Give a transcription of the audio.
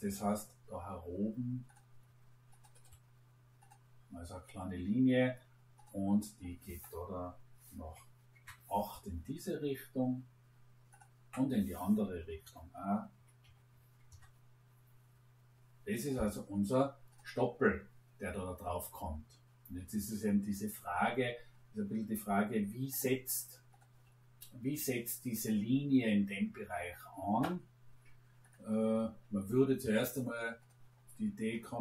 Das heißt, da oben also eine kleine Linie und die geht da nach 8 in diese Richtung und in die andere Richtung auch. Das ist also unser Stoppel, der da drauf kommt. Und jetzt ist es eben diese Frage, ein bisschen die Frage, wie setzt diese Linie in dem Bereich an? Man würde zuerst einmal die Idee kommen,